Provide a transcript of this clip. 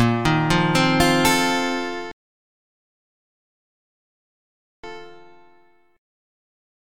(no speech)